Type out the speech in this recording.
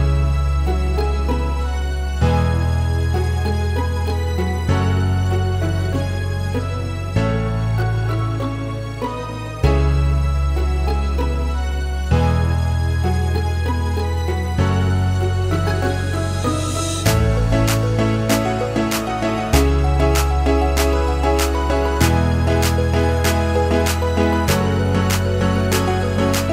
(no speech)